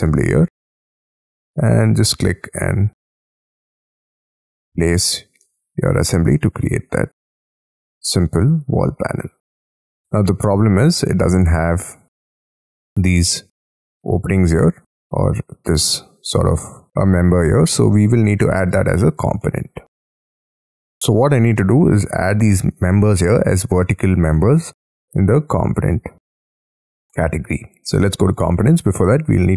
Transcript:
assembly here, and just click and place your assembly to create that simple wall panel. Now the problem is it doesn't have these openings here or this sort of a member here, so we will need to add that as a component. So what I need to do is add these members here as vertical members in the component category. So let's go to components. Before that, we'll need